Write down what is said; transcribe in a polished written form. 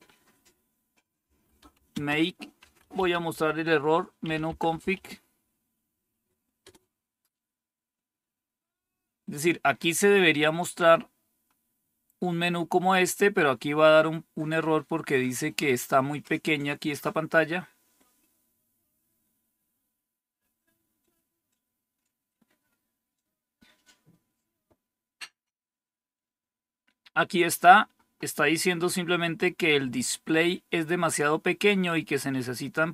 Make. Voy a mostrar el error. Menú config. Es decir, aquí se debería mostrar un menú como este, pero aquí va a dar un error porque dice que está muy pequeña aquí esta pantalla. Aquí está diciendo simplemente que el display es demasiado pequeño y que se necesitan